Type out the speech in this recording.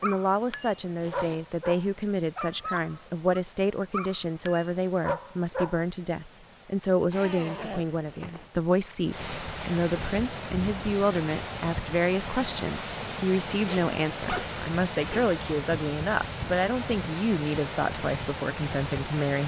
And the law was such in those days that they who committed such crimes, of what estate or condition soever they were, must be burned to death. And so it was ordained for Queen Guinevere. The voice ceased, and though the prince, in his bewilderment, asked various questions, he received no answer. "I must say Curlicue is ugly enough, but I don't think you need have thought twice before consenting to marry